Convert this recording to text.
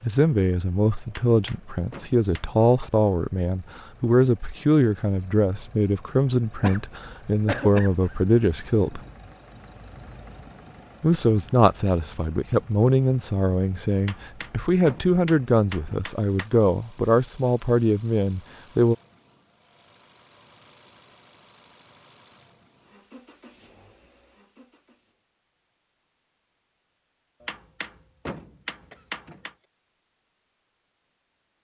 Azimbe is a most intelligent prince. He is a tall, stalwart man who wears a peculiar kind of dress made of crimson print in the form of a prodigious kilt. Musa was not satisfied, but kept moaning and sorrowing, saying, "If we had 200 guns with us, I would go, but our small party of men, they will..."